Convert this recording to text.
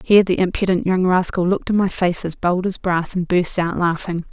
Here the impudent young rascal looked in my face as bold as brass and burst out laughing.